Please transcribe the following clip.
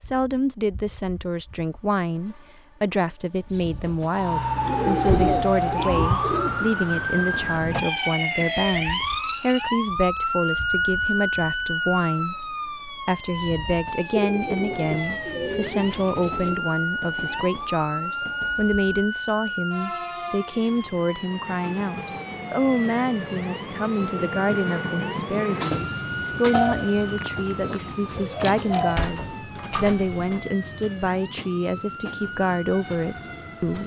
Seldom did the centaurs drink wine. A draught of it made them wild, and so they stored it away, leaving it in the charge of one of their band. Heracles begged Pholus to give him a draught of wine. After he had begged again and again, the centaur opened one of his great jars. When the maidens saw him, they came toward him crying out, "O man who has come into the garden of the Hesperides, go not near the tree that the sleepless dragon guards." Then they went and stood by a tree as if to keep guard over it.